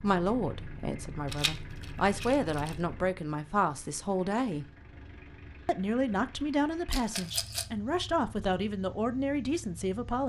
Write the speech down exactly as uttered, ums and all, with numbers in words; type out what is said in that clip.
"My lord," answered my brother, "I swear that I have not broken my fast this whole day." That nearly knocked me down in the passage, and rushed off without even the ordinary decency of apology.